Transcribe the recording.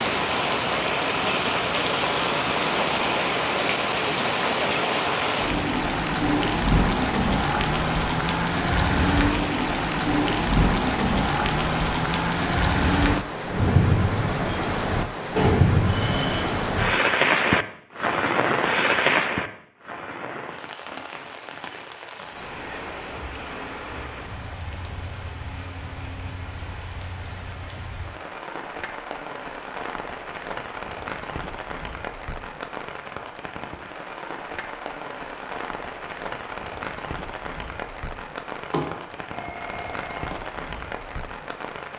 (no speech)